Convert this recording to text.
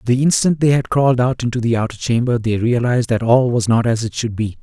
The instant they had crawled out into the outer chamber, they realized that all was not as it should be.